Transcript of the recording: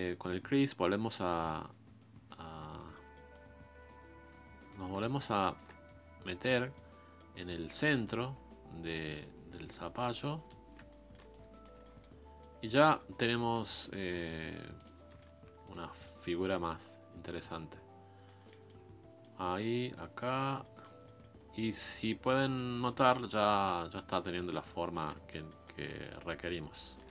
con el Chris volvemos nos volvemos a meter en el centro del zapallo. Y ya tenemos una figura más interesante. Ahí, acá. Y si pueden notar, ya está teniendo la forma que requerimos.